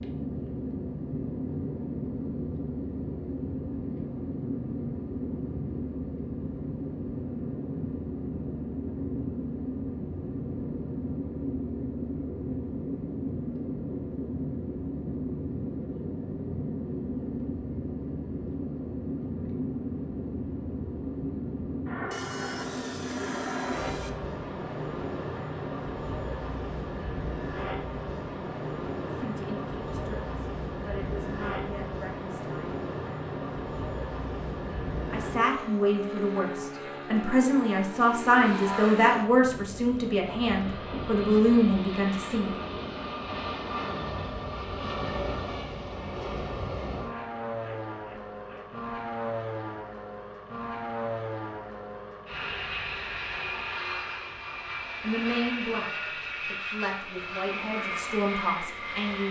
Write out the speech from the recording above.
I sat and waited for the worst, and presently I saw signs as though that worst were soon to be at hand, for the balloon had begun to sink. And the main black, its left with white heads of storm-tossed, angry